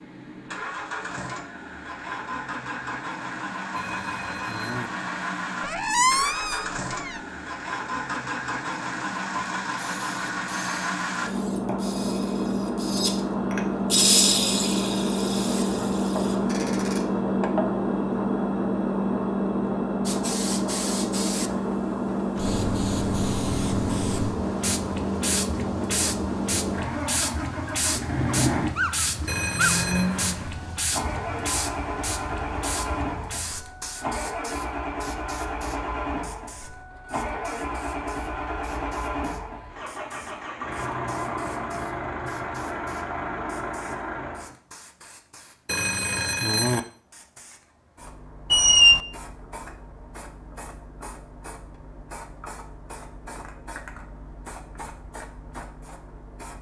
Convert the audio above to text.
(no speech)